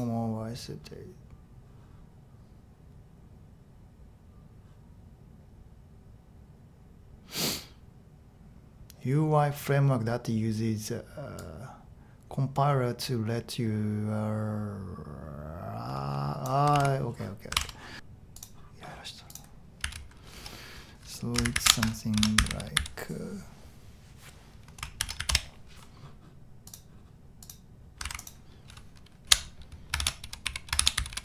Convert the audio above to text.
Comment on va essayer? UI framework that uses compiler to let you okay. So it's something like